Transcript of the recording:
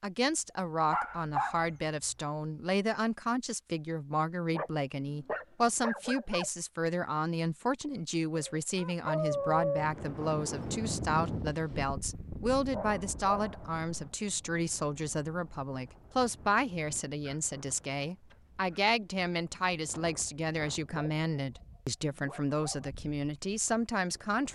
Against a rock on a hard bed of stone lay the unconscious figure of Marguerite Blakeney, while some few paces further on the unfortunate Jew was receiving on his broad back the blows of 2 stout leather belts, wielded by the stolid arms of 2 sturdy soldiers of the Republic. "Close by here, citoyen," said Desgais. "I gagged him and tied his legs together as you commanded." "He's different from those of the community, sometimes contrary